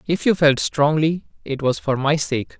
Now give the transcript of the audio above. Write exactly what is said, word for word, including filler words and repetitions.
If you felt strongly it was for my sake,